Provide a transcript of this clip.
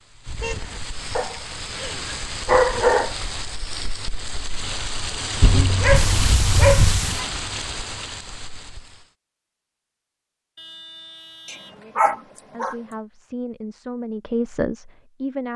As we have seen in so many cases, even